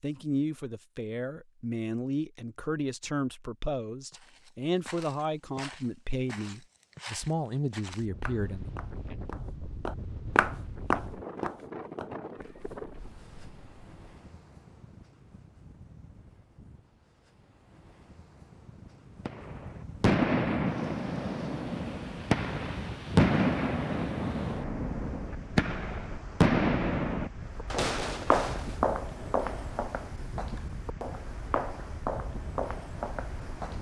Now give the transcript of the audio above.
thanking you for the fair, manly, and courteous terms proposed, and for the high compliment paid me. The small images reappeared and